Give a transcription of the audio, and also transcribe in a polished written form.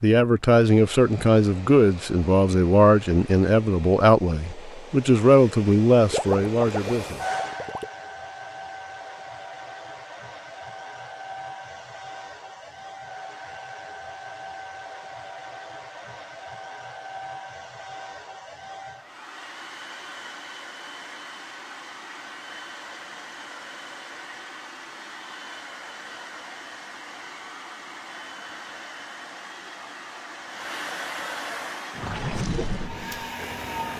The advertising of certain kinds of goods involves a large and inevitable outlay, which is relatively less for a larger business.